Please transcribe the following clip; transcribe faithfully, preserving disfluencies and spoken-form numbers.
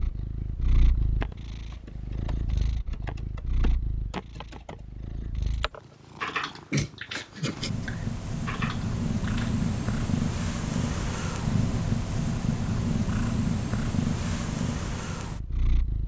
(no speech)